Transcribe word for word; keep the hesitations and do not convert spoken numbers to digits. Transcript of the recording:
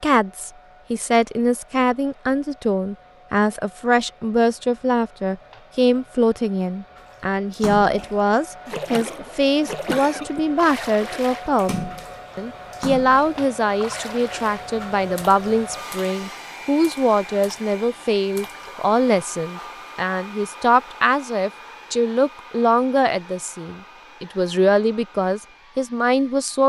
"Cads," he said in a scathing undertone, as a fresh burst of laughter came floating in. And here it was, his face was to be battered to a pulp. He allowed his eyes to be attracted by the bubbling spring, whose waters never failed or lessened, and he stopped as if to look longer at the scene. It was really because his mind was so